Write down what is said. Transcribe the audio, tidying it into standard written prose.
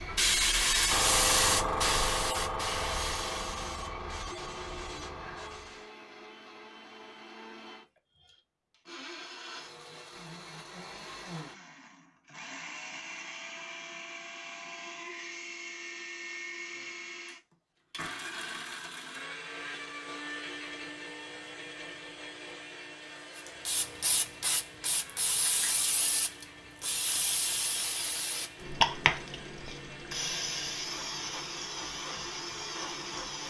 (no speech)